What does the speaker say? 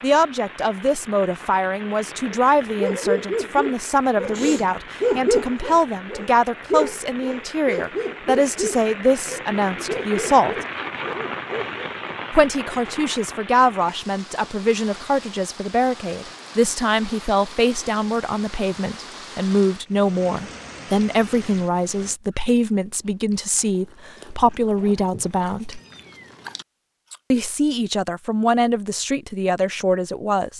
The object of this mode of firing was to drive the insurgents from the summit of the redoubt and to compel them to gather close in the interior. That is to say, this announced the assault. 20 cartouches for Gavroche meant a provision of cartridges for the barricade. This time he fell face downward on the pavement and moved no more. Then everything rises, the pavements begin to seethe, popular redoubts abound. We see each other from one end of the street to the other, short as it was.